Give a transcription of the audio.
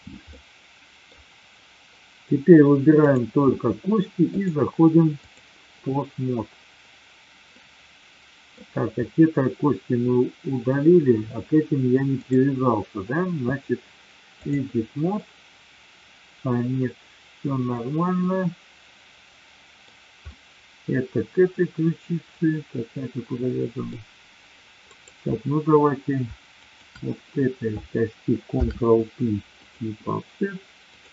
Теперь выбираем только кости и заходим в PostMod. Так, а те-то кости мы удалили, а к этим я не привязался, да? Значит, Edit Mod. Нет, все нормально. Это к этой ключице. Какая-то куда вязана. Так, ну давайте вот к этой части Ctrl-P и Offset.